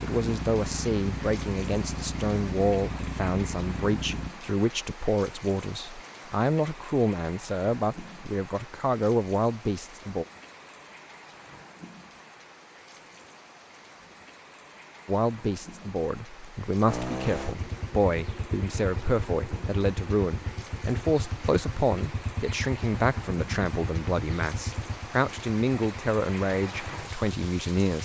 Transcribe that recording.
It was as though a sea, breaking against a stone wall, had found some breach through which to pour its waters. "I am not a cruel man, sir, but we have got a cargo of wild beasts aboard. And we must be careful. The boy, whom Sarah Purfoy had led to ruin, and forced close upon, yet shrinking back from the trampled and bloody mass, crouched in mingled terror and rage 20 mutineers.